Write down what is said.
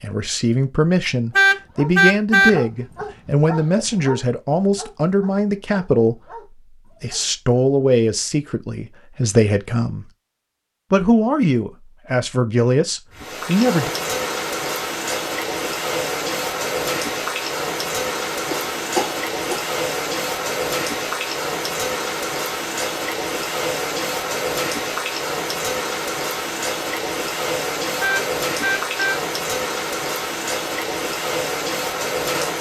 and receiving permission, they began to dig, and when the messengers had almost undermined the capital, they stole away as secretly as they had come. "But who are you?" asked Virgilius. "You never..."